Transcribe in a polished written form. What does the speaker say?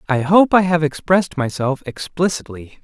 I hope I have expressed myself explicitly.